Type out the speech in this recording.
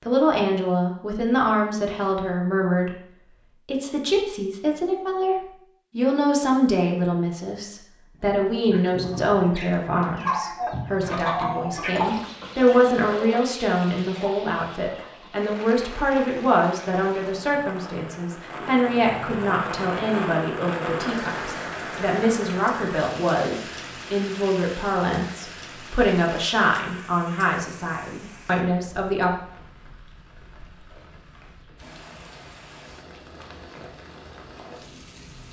The little Angela, within the arms that held her, murmured, "It's the gypsies, isn't it, Mother?" "You'll know some day, little missus, that a wean knows its own pair of arms." Her seductive voice came. There wasn't a real stone in the whole outfit, and the worst part of it was that under the circumstances Henriette could not tell anybody over the teacups that Mrs. Rockerbilt was, in vulgar parlance, putting up a shine on high society. Whiteness of the